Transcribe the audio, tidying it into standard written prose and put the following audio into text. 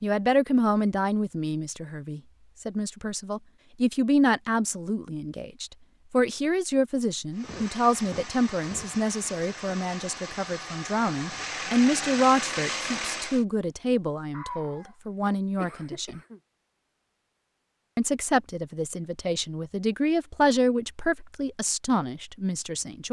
"You had better come home and dine with me, Mr. Hervey," said Mr. Percival, "if you be not absolutely engaged. For here is your physician, who tells me that temperance is necessary for a man just recovered from drowning, and Mr. Rochfort keeps too good a table, I am told, for one in your condition." Clarence accepted of this invitation with a degree of pleasure which perfectly astonished Mr. St.